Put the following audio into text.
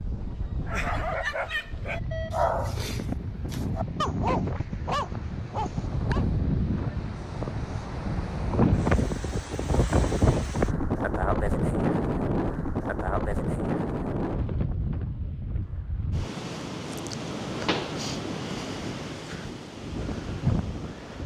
(no speech)